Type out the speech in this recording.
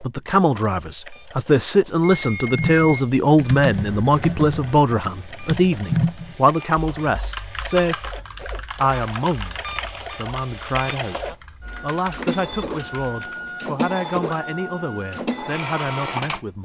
but the camel drivers, as they sit and listen to the tales of the old men in the marketplace of Bodrahan at evening, while the camels rest, say, "I am Mung." The man cried out, "Alas that I took this road, for had I gone by any other way, then had I not met with